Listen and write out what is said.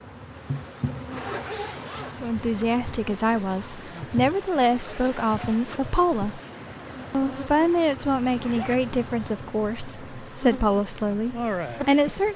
so enthusiastic as I was, nevertheless spoke often of Paula. "Oh, 5 minutes won't make any great difference, of course," said Paula slowly. "All right. And it certainly